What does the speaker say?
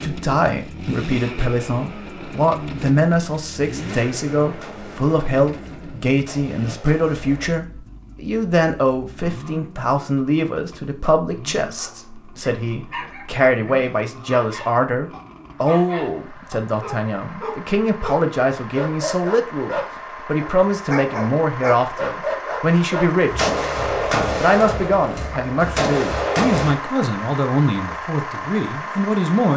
To die, repeated Pelisson. What, the men I saw 6 days ago, full of health, gaiety, and the spirit of the future? You then owe 15,000 livres to the public chest, said he, carried away by his jealous ardor. Oh, said D'Artagnan, the king apologized for giving me so little, but he promised to make more hereafter, when he should be rich. But I must be gone, having much to do. He is my cousin, although only in the 4th degree, and what is more,